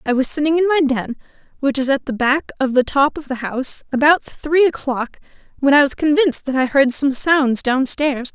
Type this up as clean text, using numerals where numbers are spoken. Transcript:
I was sitting in my den, which is at the back of the top of the house, about 3 o'clock, when I was convinced that I heard some sounds downstairs.